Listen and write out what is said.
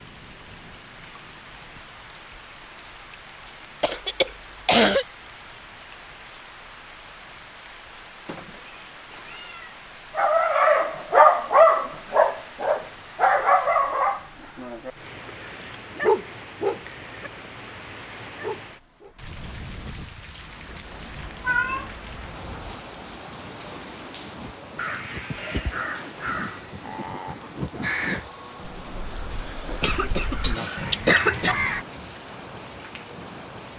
(no speech)